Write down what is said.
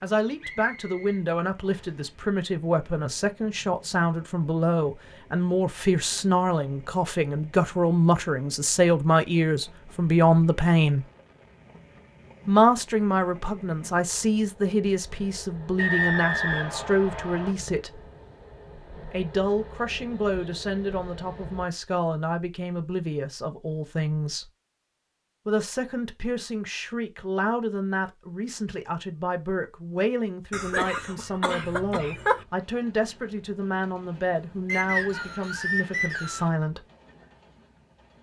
As I leaped back to the window and uplifted this primitive weapon, a second shot sounded from below, and more fierce snarling, coughing, and guttural mutterings assailed my ears from beyond the pane. Mastering my repugnance, I seized the hideous piece of bleeding anatomy and strove to release it. A dull, crushing blow descended on the top of my skull, and I became oblivious of all things. With a second piercing shriek louder than that recently uttered by Burke, wailing through the night from somewhere below, I turned desperately to the man on the bed, who now was become significantly silent.